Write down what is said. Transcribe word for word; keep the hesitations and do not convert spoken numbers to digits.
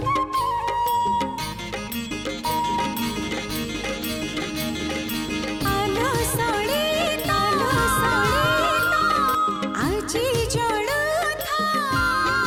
(no speech)